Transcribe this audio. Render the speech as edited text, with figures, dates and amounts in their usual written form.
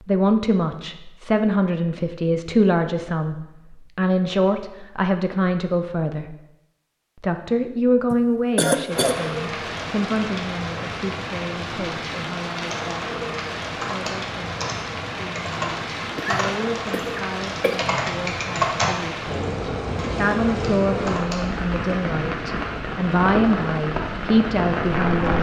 They want too much. 750 is too large a sum, and in short, I have declined to go further." "Doctor, you were going away," she exclaimed, confronting him with a peaceful reproach in her eyes sat on the floor of the room in the dim light, and by peeped out behind the